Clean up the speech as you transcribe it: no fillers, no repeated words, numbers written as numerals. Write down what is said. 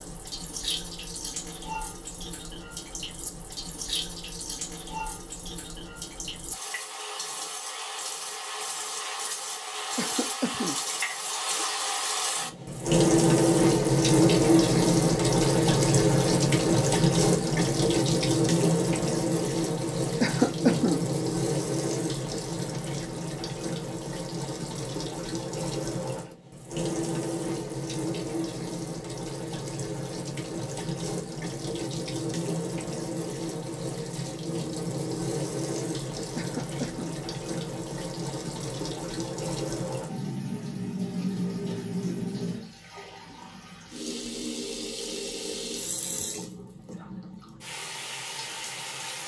(no speech)